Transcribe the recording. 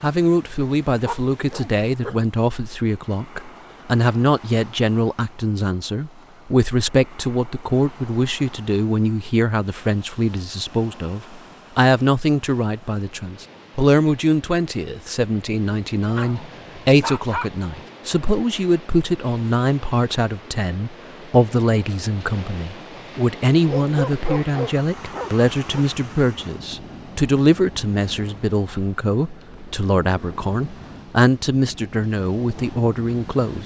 Having wrote fully by the felucca today that went off at 3 o'clock, and have not yet General Acton's answer, with respect to what the court would wish you to do when you hear how the French fleet is disposed of, I have nothing to write by the trans. Palermo, June 20th, 1799, 8 o'clock at night. Suppose you had put it on 9 parts out of 10 of the ladies in company. Would any one have appeared angelic? A letter to Mr. Burgess, to deliver to Messrs. Biddulph & Co., to Lord Abercorn, and to Mr. Durno, with the order enclosed.